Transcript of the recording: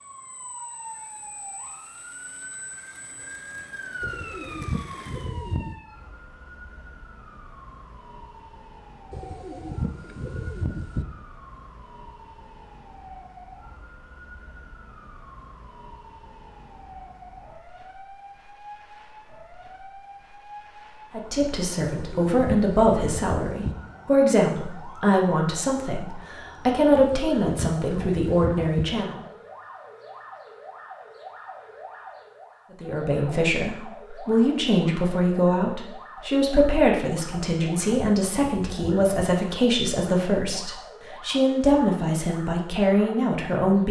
Had tipped his servant over and above his salary. For example, I want something. I cannot obtain that something through the ordinary channel. But the urbane fisher, will you change before you go out? She was prepared for this contingency, and a second key was as efficacious as the first. She indemnifies him by carrying out her own